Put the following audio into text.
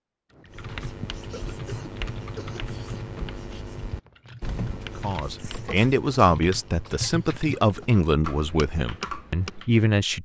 And it was obvious that the sympathy of England was with him. Even as she